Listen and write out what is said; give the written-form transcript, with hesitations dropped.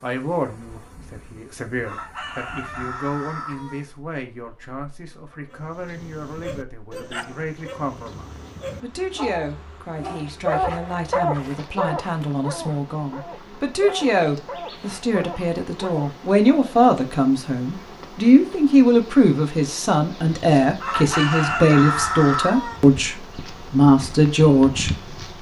"I warn you," said he severely, "that if you go on in this way, your chances of recovering your liberty will be greatly compromised." "Bertuccio!" cried he, striking a light hammer with a pliant handle on a small gong. "Bertuccio!" The steward appeared at the door. "When your father comes home, do you think he will approve of his son and heir kissing his bailiff's daughter?" "George, Master George."